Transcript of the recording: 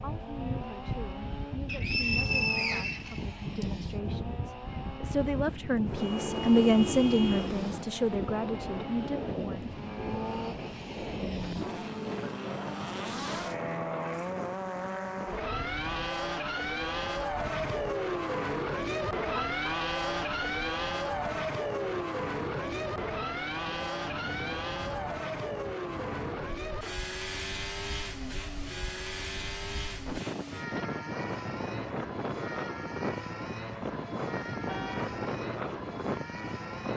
I knew her too, knew that she never went about public demonstrations. So they left her in peace and began sending her things to show their gratitude in a different way.